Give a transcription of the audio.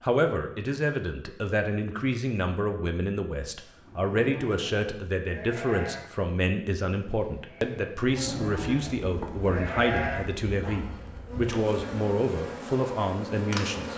However, it is evident that an increasing number of women in the West are ready to assert that their difference from men is unimportant, that priests who refused the oath were in hiding at the Tuileries, which was, moreover, full of arms and munitions.